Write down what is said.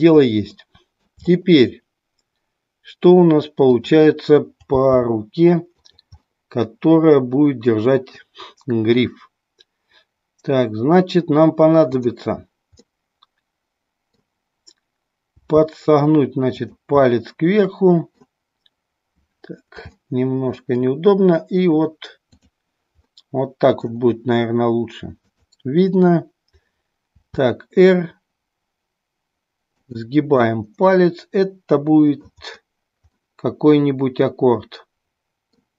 дело есть. Теперь, что у нас получается по руке, которая будет держать гриф? Так, значит, нам понадобится подсогнуть, значит, палец кверху. Так, немножко неудобно. И вот так вот будет, наверное, лучше видно. Так, R. Сгибаем палец. Это будет какой-нибудь аккорд.